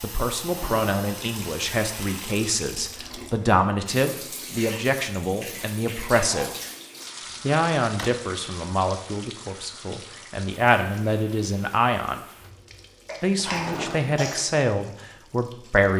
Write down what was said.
The personal pronoun in English has three cases: the dominative, the objectionable, and the oppressive. The ion differs from the molecule, the corpuscle, and the atom in that it is an ion. These from which they had exhaled were buried